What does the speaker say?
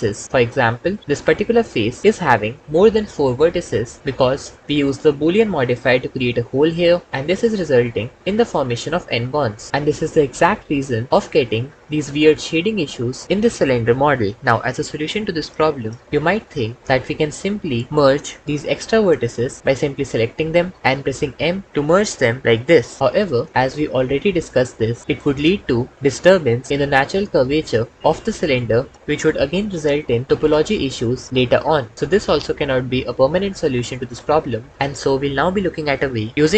For example, this particular face is having more than 4 vertices because we use the Boolean modifier to create a hole here, and this is resulting in the formation of n bonds. And this is the exact reason of getting these weird shading issues in this cylinder model. Now, as a solution to this problem, you might think that we can simply merge these extra vertices by simply selecting them and pressing M to merge them like this. However, as we already discussed this, it would lead to disturbance in the natural curvature of the cylinder, which would again result in topology issues later on. So this also cannot be a permanent solution to this problem, and so we'll now be looking at a way using